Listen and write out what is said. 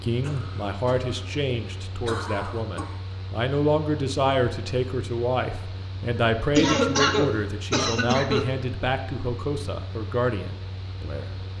King, my heart has changed towards that woman. I no longer desire to take her to wife, and I pray that you will order that she shall now be handed back to Hokosa, her guardian. Blair.